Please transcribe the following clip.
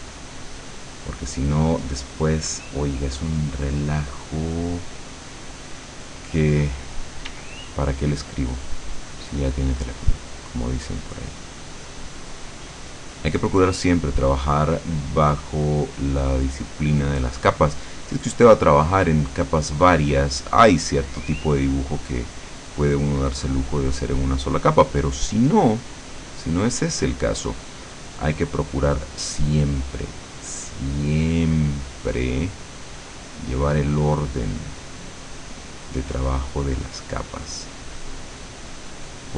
porque si no después, oiga, es un relajo que para qué le escribo si ya tiene teléfono, como dicen por ahí. Hay que procurar siempre trabajar bajo la disciplina de las capas. Si es que usted va a trabajar en capas varias, hay cierto tipo de dibujo que puede uno darse el lujo de hacer en una sola capa, pero si no ese es el caso, hay que procurar siempre llevar el orden de trabajo de las capas.